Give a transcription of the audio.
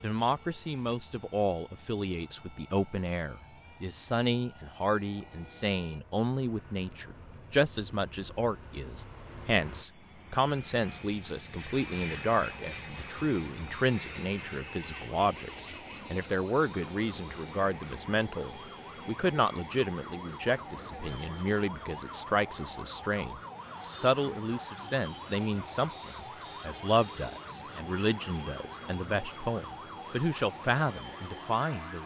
Democracy most of all affiliates with the open air, is sunny and hearty and sane only with nature, just as much as art is. Hence, common sense leaves us completely in the dark as to the true intrinsic nature of physical objects, and if there were good reason to regard them as mental, we could not legitimately reject this opinion merely because it strikes us as strange. Subtle, elusive sense, they mean something, as love does, and religion does, and the best poem. But who shall fathom and define those